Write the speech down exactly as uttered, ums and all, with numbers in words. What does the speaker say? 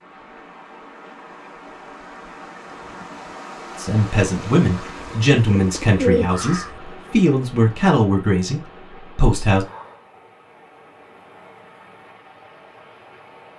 And peasant women, gentlemen's country houses, fields where cattle were grazing, post house.